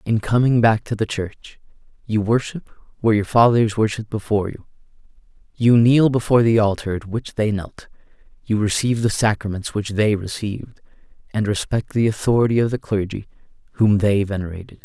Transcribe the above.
In coming back to the church, you worship where your fathers worshipped before you. You kneel before the altar at which they knelt. You receive the sacraments which they received, and respect the authority of the clergy whom they venerated.